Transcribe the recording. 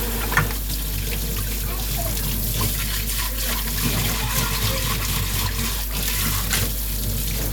(no speech)